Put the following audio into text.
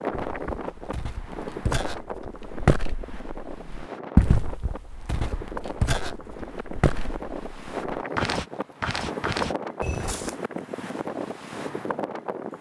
(no speech)